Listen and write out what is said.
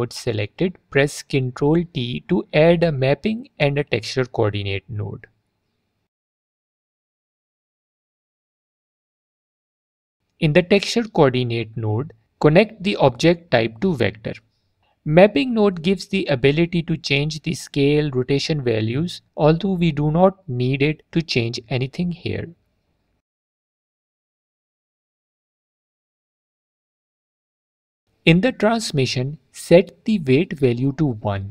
node selected, press Ctrl T to add a mapping and a texture coordinate node. In the texture coordinate node, connect the object type to vector. Mapping node gives the ability to change the scale, rotation values, although we do not need it to change anything here. In the transmission, set the weight value to 1.